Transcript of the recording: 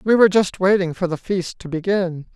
We were just waiting for the feast to begin.